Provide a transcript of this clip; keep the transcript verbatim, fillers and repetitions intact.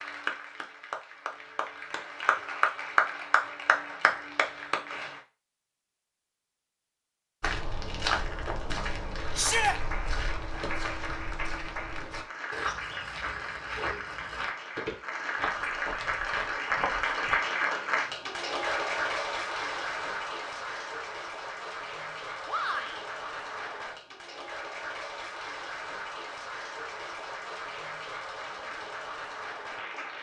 (no speech)